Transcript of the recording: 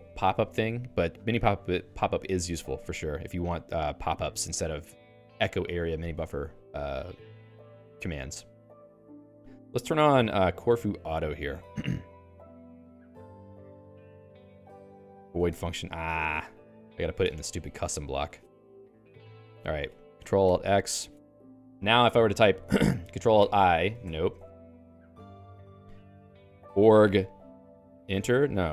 pop-up thing, but mini pop-up is useful for sure if you want pop-ups instead of echo area mini buffer commands. Let's turn on Corfu Auto here. Void function. I gotta put it in the stupid custom block. All right, Control-Alt-X. Now if I were to type Control-Alt-I, nope. Org, enter, no.